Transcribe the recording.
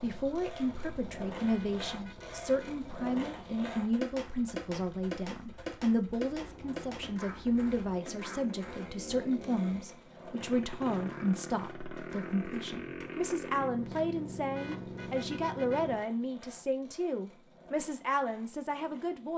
Before it can perpetrate innovation, certain primal and immutable principles are laid down, and the boldest conceptions of human device are subjected to certain forms which retard and stop their completion. Mrs. Allen played and sang, and she got Loretta and me to sing too. Mrs. Allen says I have a good voice.